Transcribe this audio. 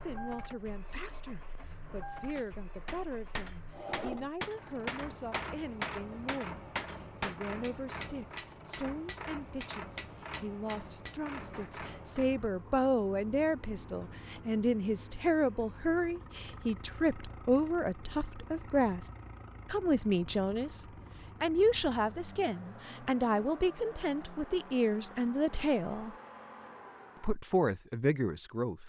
Then Walter ran faster, but fear got the better of him. He neither heard nor saw anything more. He ran over sticks, stones, and ditches. He lost drumsticks, saber, bow, and air pistol, and in his terrible hurry he tripped over a tuft of grass. "Come with me, Jonas, and you shall have the skin, and I will be content with the ears and the tail." Put forth a vigorous growth.